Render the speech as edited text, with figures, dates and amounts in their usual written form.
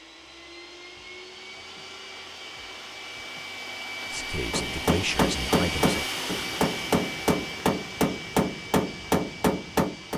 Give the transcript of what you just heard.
Caves into glaciers and hide themselves.